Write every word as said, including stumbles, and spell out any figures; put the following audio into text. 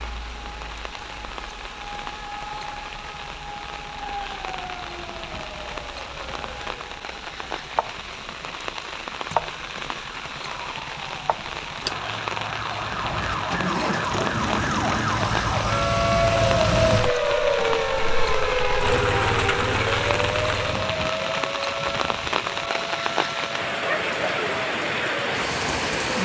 (no speech)